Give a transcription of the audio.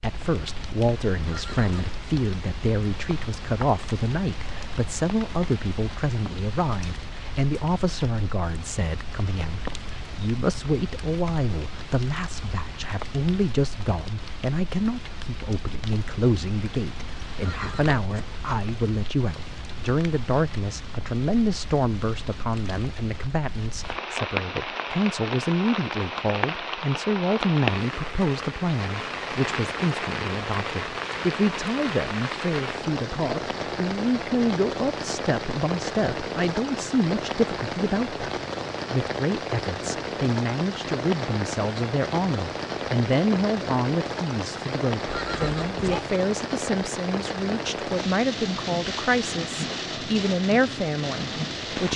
At first, Walter and his friend feared that their retreat was cut off for the night, but several other people presently arrived, and the officer on guard said, coming out, "You must wait a while. The last batch have only just gone, and I cannot keep opening and closing the gate. In half an hour, I will let you out." During the darkness, a tremendous storm burst upon them, and the combatants separated. Council was immediately called, and Sir Walter Manny proposed a plan, which was instantly adopted. "If we tie them 4 feet apart, we can go up step by step. I don't see much difficulty about that." With great efforts, they managed to rid themselves of their armor, and then held on with ease to the rope. Then the affairs of the Simpsons reached what might have been called a crisis, even in their family, which